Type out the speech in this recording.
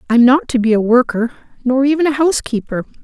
I'm not to be a worker, nor even a housekeeper.